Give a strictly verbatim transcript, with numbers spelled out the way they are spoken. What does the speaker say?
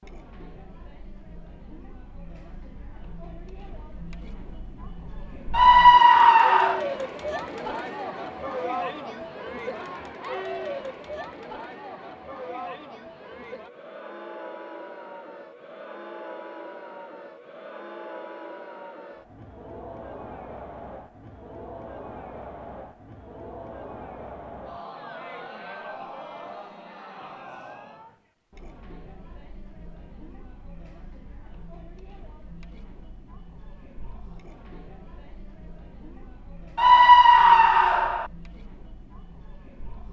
(no speech)